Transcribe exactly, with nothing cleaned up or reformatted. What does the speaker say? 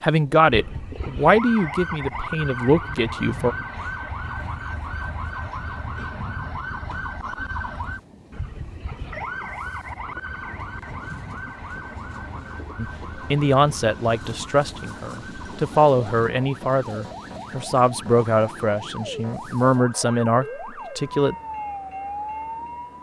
Having got it, why do you give me the pain of looking at you for... In the onset, like distrusting her, to follow her any farther. Her sobs broke out afresh, and she murmured some inarticulate